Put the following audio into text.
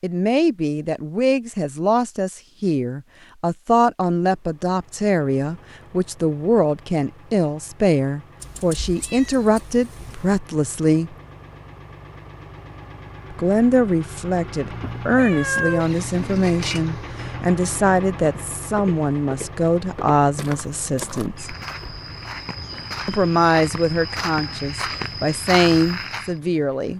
It may be that Wiggs has lost us here a thought on Lepidoptera which the world can ill spare, for she interrupted breathlessly. Glenda reflected earnestly on this information and decided that someone must go to Ozma's assistance. Compromise with her conscience by saying severely,